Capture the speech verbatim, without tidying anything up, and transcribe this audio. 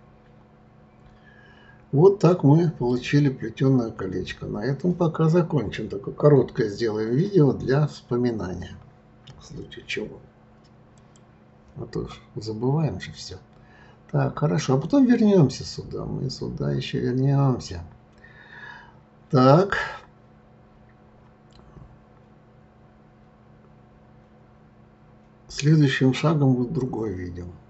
Вот так мы получили плетеное колечко. На этом пока закончим. Только короткое сделаем видео для вспоминания. В случае чего. А то забываем же все. Так, хорошо. А потом вернемся сюда. Мы сюда еще вернемся. Так. Следующим шагом будет другое видео.